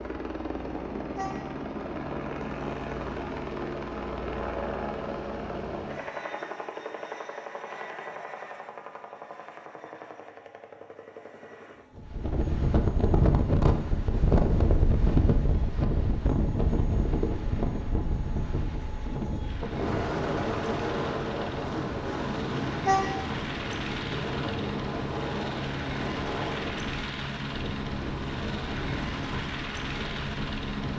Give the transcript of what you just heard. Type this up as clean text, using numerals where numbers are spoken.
(no speech)